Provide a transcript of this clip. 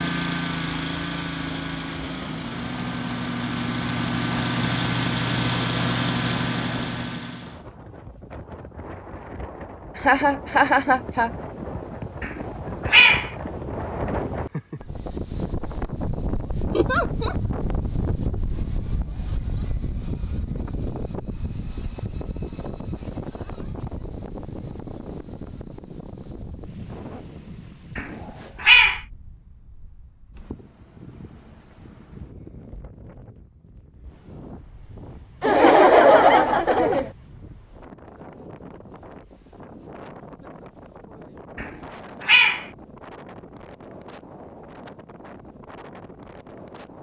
Ha ha ha ha ha.